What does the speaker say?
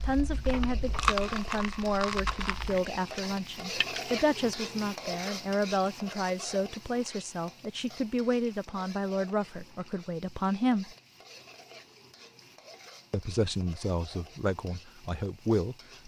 Tons of game had been killed, and tons more were to be killed after luncheon. The Duchess was not there, and Arabella contrived so to place herself that she could be waited upon by Lord Rufford, or could wait upon him. The possessing themselves of Leghorn, I hope, will,